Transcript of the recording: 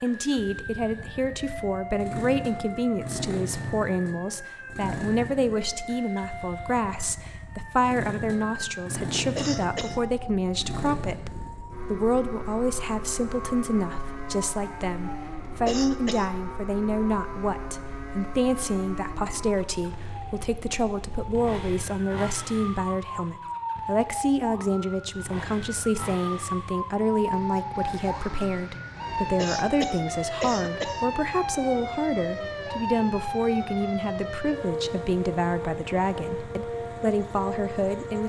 Indeed, it had heretofore been a great inconvenience to these poor animals that, whenever they wished to eat a mouthful of grass, the fire out of their nostrils had shriveled it up before they could manage to crop it. The world will always have simpletons enough, just like them, fighting and dying for they know not what, and fancying that posterity will take the trouble to put laurel wreaths on their rusty and battered helmets. Alexei Alexandrovich was unconsciously saying something utterly unlike what he had prepared. But there are other things as hard, or perhaps a little harder, to be done before you can even have the privilege of being devoured by the dragon. Letting fall her hood, and